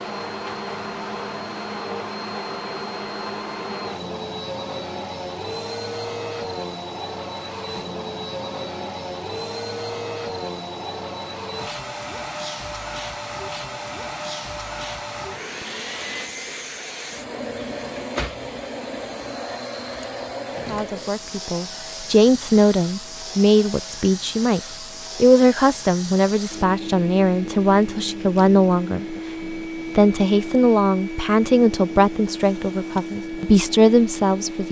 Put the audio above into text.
Crowd of work people, Jane Snowdon made what speed she might. It was her custom, whenever dispatched on an errand, to run till she could run no longer, then to hasten along, panting until breath and strength were recovered, bestir themselves for